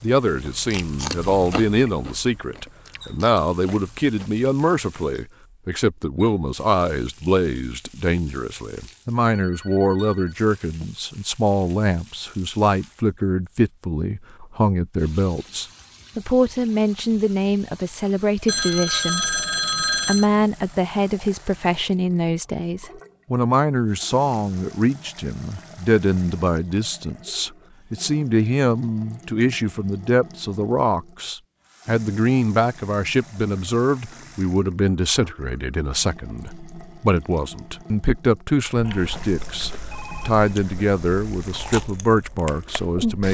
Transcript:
The others, it seemed, had all been in on the secret, and now they would have kidded me unmercifully, except that Wilma's eyes blazed dangerously. The miners wore leather jerkins, and small lamps, whose light flickered fitfully, hung at their belts. The porter mentioned the name of a celebrated physician, a man at the head of his profession in those days. When a miner's song reached him, deadened by distance, it seemed to him to issue from the depths of the rocks. Had the green back of our ship been observed, we would have been disintegrated in a second. But it wasn't, and picked up 2 slender sticks, tied them together with a strip of birch bark so as to make